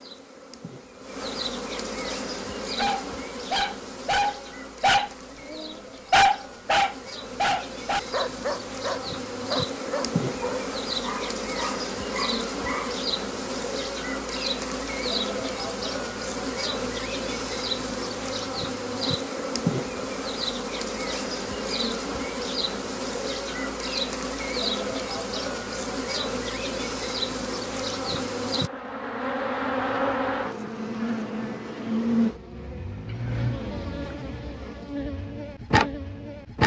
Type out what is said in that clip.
(no speech)